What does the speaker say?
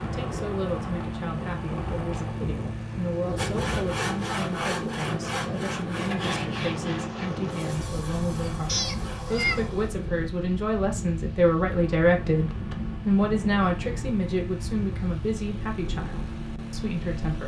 It takes so little to make a child happy that there is a pity. In a world so full of unkind pleasant things, there should be any distant faces, empty hands, or lonely hearts. Those quick wits of hers would enjoy lessons if they were rightly directed, and what is now a tricksy midget would soon become a busy, happy child. It sweetened her temper.